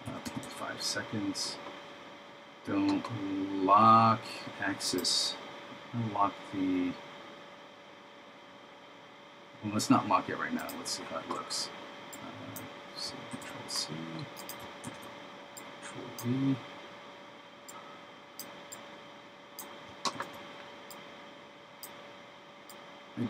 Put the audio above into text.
5 seconds. Don't lock axis. Unlock the... Well, let's not lock it right now. Let's see how it looks. So Control C, Control V. I